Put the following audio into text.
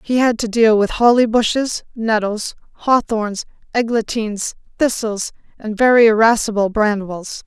He had to deal with holly bushes, nettles, hawthorns, eglantines, thistles, and very irascible brambles.